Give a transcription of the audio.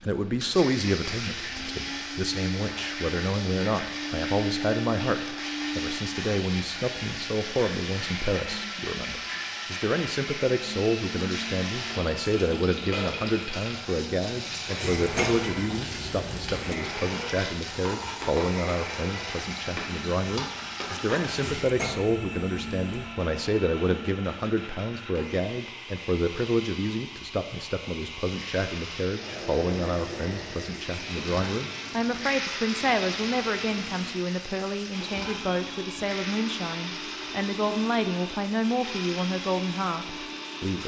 And it would be so easy of attainment to take this name Lynch, whether knowingly or not. I have always had in my heart, ever since the day when you snubbed me so horribly once in Paris, you remember. Is there any sympathetic soul who can understand me when I say that I would have given £100 for a gag, and for the privilege of using it to stop the stepmother's pleasant chat in the carriage, following on our friend's pleasant chat in the drawing-room? Is there any sympathetic soul who can understand me when I say that I would have given £100 for a gag, and for the privilege of using it to stop my stepmother's pleasant chat in the carriage, following on our friend's pleasant chat in the drawing-room? I am afraid the twin sailors will never again come to you in the pearly, enchanted boat with a sail of moonshine, and the golden lady will play no more for you on her golden harp. Leave